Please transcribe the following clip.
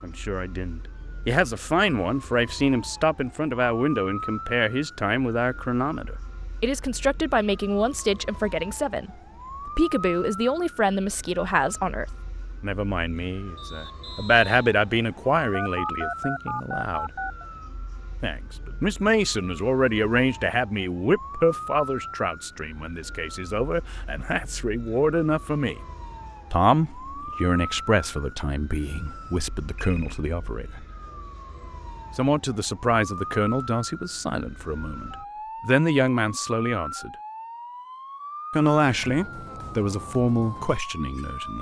I'm sure I didn't. He has a fine one, for I've seen him stop in front of our window and compare his time with our chronometer. It is constructed by making 1 stitch and forgetting 7. The peekaboo is the only friend the mosquito has on Earth. Never mind me. It's a bad habit I've been acquiring lately of thinking aloud. Thanks, but Miss Mason has already arranged to have me whip her father's trout stream when this case is over, and that's reward enough for me. Tom, you're an express for the time being, whispered the colonel to the operator. Somewhat to the surprise of the colonel, Darcy was silent for a moment. Then the young man slowly answered. Colonel Ashley, there was a formal questioning note in the